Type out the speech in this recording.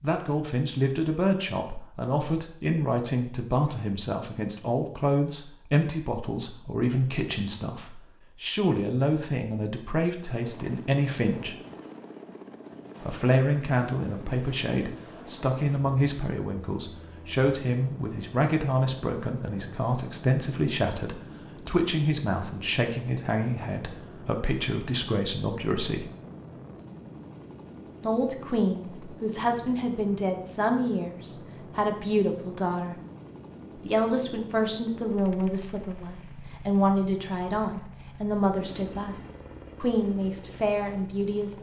that goldfinch lived at a bird shop, and offered in writing to barter himself against old clothes, empty bottles, or even kitchen stuff. Surely a low thing and a depraved taste in any finch. A flaring candle in a paper shade, stuck in among his periwinkles, showed him with his ragged harness broken and his cart extensively shattered, twitching his mouth and shaking his hanging head, a picture of disgrace and obduracy. An old queen, whose husband had been dead some years, had a beautiful daughter. The eldest went first into the room where the slipper was, and wanted to try it on, and the mother stood by. Queen May's fair and beauty as